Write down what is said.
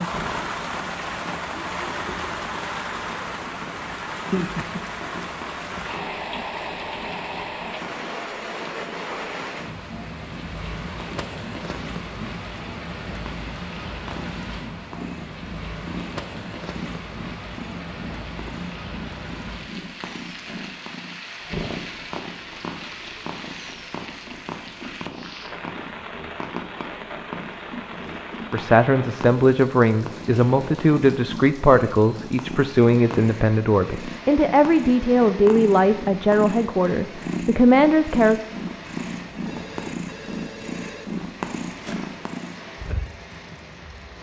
For Saturn's assemblage of rings is a multitude of discrete particles, each pursuing its independent orbit. Into every detail of daily life at General Headquarters, the commander's character.